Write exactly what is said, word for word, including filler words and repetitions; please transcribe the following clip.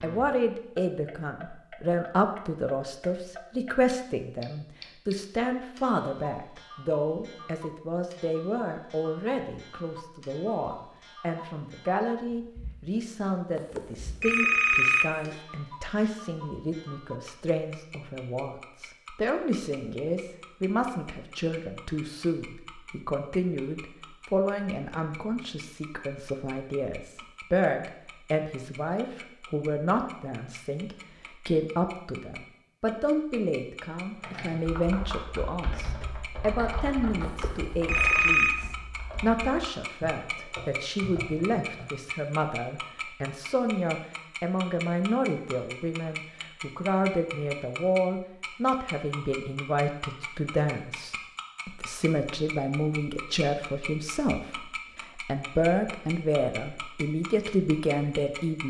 A worried Aberkan ran up to the Rostovs, requesting them to stand farther back, though, as it was, they were already close to the wall, and from the gallery resounded the distinct, precise, enticingly rhythmical strains of a waltz. The only thing is, we mustn't have children too soon, he continued, following an unconscious sequence of ideas. Berg and his wife, who were not dancing, came up to them. But don't be late, Carl, if I may venture to ask. About ten minutes to eight, please. Natasha felt that she would be left with her mother, and Sonia among a minority of women who crowded near the wall, not having been invited to dance. The symmetry by moving a chair for himself. And Berg and Vera immediately began their evening